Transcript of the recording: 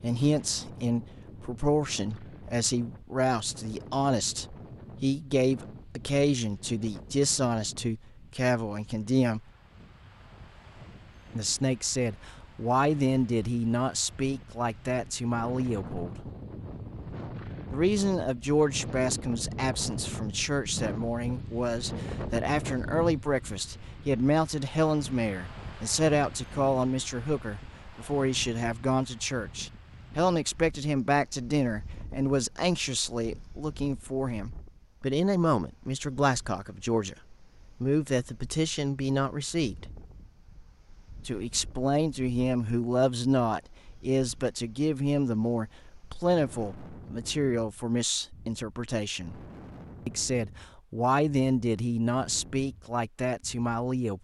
and hence in proportion as he roused the honest, he gave occasion to the dishonest to cavil and condemn. The snake said, "Why then did he not speak like that to my Leopold?" The reason of George Bascombe's absence from church that morning was that after an early breakfast he had mounted Helen's mare and set out to call on Mr. Hooker before he should have gone to church. Helen expected him back to dinner and was anxiously looking for him. But in a moment Mr. Glasscock of Georgia moved that the petition be not received. To explain to him who loves not is but to give him the more plentiful material for misinterpretation. He said, "Why then did he not speak like that to my Leopold?"